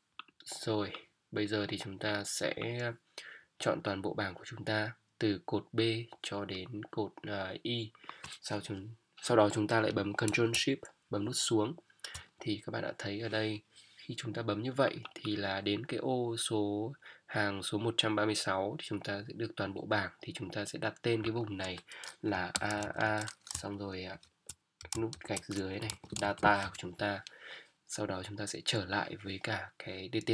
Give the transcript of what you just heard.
Rồi, bây giờ thì chúng ta sẽ chọn toàn bộ bảng của chúng ta từ cột B cho đến cột Y. Sau đó chúng ta lại bấm Ctrl Shift, bấm nút xuống. Thì các bạn đã thấy ở đây khi chúng ta bấm như vậy thì là đến cái ô số hàng số 136 thì chúng ta sẽ được toàn bộ bảng. Thì chúng ta sẽ đặt tên cái vùng này là AA, xong rồi nút gạch dưới này, data của chúng ta. Sau đó chúng ta sẽ trở lại với cả cái